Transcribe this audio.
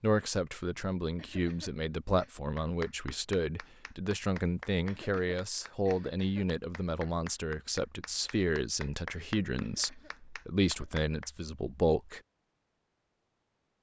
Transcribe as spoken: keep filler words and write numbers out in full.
nor except for the trembling cubes that made the platform on which we stood, did this shrunken thing carry us hold any unit of the metal monster except its spheres and tetrahedrons, at least within its visible bulk.